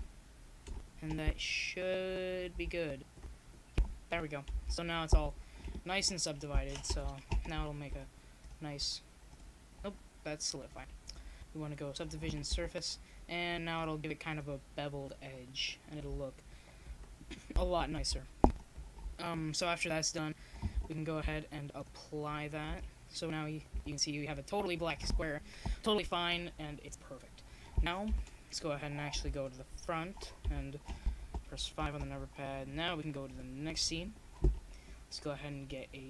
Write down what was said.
And that should be good. There we go. So now it's all nice and subdivided, so now it'll make a nice... Nope, that's solidified. We want to go subdivision surface, and now it'll give it kind of a beveled edge, and it'll look a lot nicer. So after that's done, we can go ahead and apply that. So now you can see we have a totally black square, totally fine, and it's perfect. Now, let's go ahead and actually go to the front, and press 5 on the number pad. Now we can go to the next scene. Let's go ahead and get a